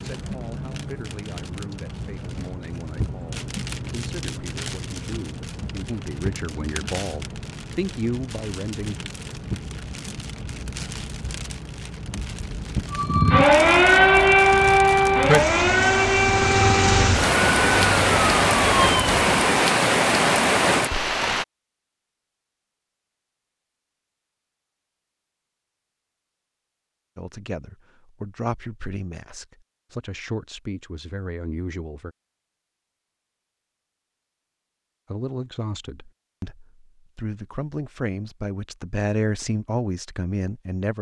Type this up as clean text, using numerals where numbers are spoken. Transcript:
said Paul. How bitterly I rue that fateful morning when I called. Consider, Peter, what you do. You won't be richer when you're bald. Think you by renting... altogether, or drop your pretty mask. Such a short speech was very unusual for... A little exhausted. Through the crumbling frames by which the bad air seemed always to come in and never